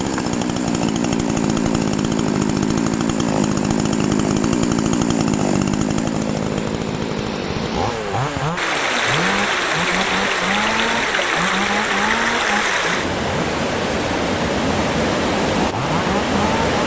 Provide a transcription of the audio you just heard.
(no speech)